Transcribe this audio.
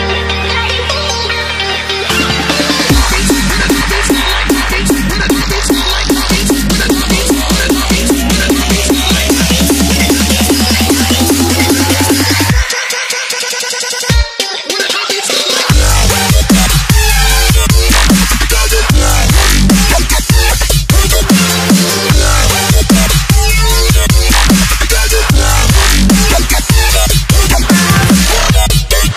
(no speech)